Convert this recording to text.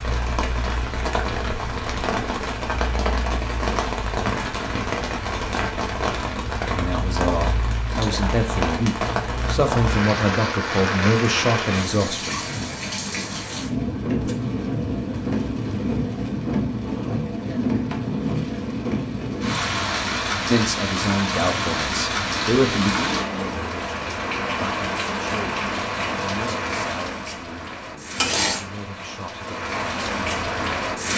And that was I was in bed for a week, suffering from what my doctor called nervous shock and exhaustion. Since I designed the outbuildings, they were to be more of a shock to the